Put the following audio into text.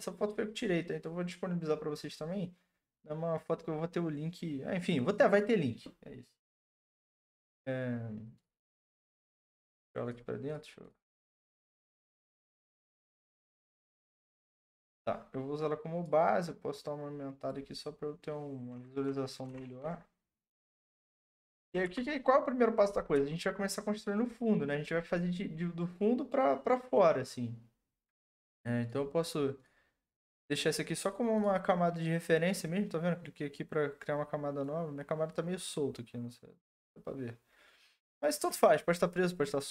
Essa foto foi eu que tirei, tá? Então eu vou disponibilizar para vocês também. É uma foto que eu vou ter o link. Enfim, vai ter link. É isso. Joga aqui para dentro. Tá, eu vou usar ela como base. Eu posso dar uma aumentada aqui só para eu ter uma visualização melhor. E aí, qual é o primeiro passo da coisa? A gente vai começar a construir no fundo, né? A gente vai fazer do fundo para fora, assim. Então eu posso deixar isso aqui só como uma camada de referência mesmo, tá vendo? Cliquei aqui para criar uma camada nova. Minha camada tá meio solta aqui, não sei. Dá pra ver. Mas tanto faz, pode estar preso, pode estar solto.